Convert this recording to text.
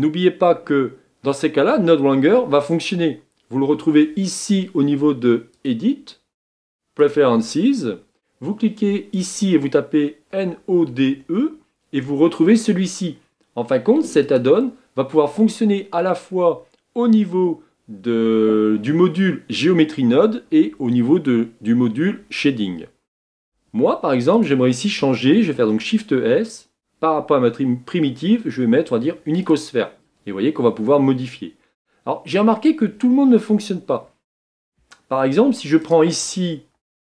N'oubliez pas que dans ces cas-là, NodeWrangler va fonctionner. Vous le retrouvez ici au niveau de Edit, Preferences. Vous cliquez ici et vous tapez NODE et vous retrouvez celui-ci. En fin de compte, cet add-on va pouvoir fonctionner à la fois au niveau du module Geometry Node et au niveau du module Shading. Moi, par exemple, j'aimerais ici changer, je vais faire donc Shift S, par rapport à ma primitive, je vais mettre, on va dire, une icosphère. Et vous voyez qu'on va pouvoir modifier. Alors, j'ai remarqué que tout le monde ne fonctionne pas. Par exemple, si je prends ici